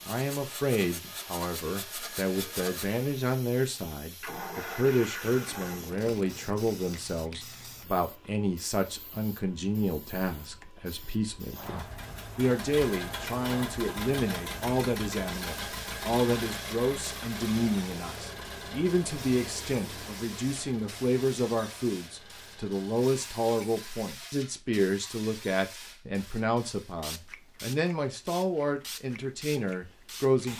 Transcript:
I am afraid, however, that with the advantage on their side, the Kurdish herdsmen rarely trouble themselves about any such uncongenial task as peacemaking. We are daily trying to eliminate all that is animal, all that is gross and demeaning in us, even to the extent of reducing the flavors of our foods to the lowest tolerable point. It's spears to look at and pronounce upon. And then my stalwart entertainer grows